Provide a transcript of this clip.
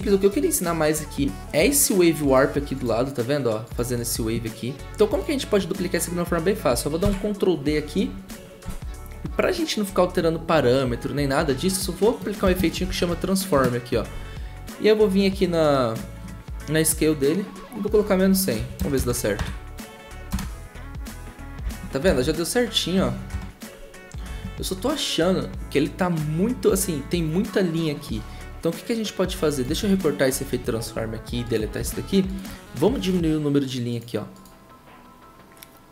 O que eu queria ensinar mais aqui é esse Wave Warp aqui do lado, tá vendo, ó? Fazendo esse Wave aqui. Então como que a gente pode duplicar isso aqui de uma forma bem fácil? Eu vou dar um Ctrl D aqui. E pra gente não ficar alterando parâmetro nem nada disso, eu só vou aplicar um efeitinho que chama Transform aqui, ó. E eu vou vir aqui na Scale dele e vou colocar menos 100. Vamos ver se dá certo. Tá vendo? Já deu certinho, ó. Eu só tô achando que ele tá muito, assim, tem muita linha aqui. Então o que a gente pode fazer? Deixa eu recortar esse efeito Transform aqui e deletar isso daqui. Vamos diminuir o número de linha aqui, ó.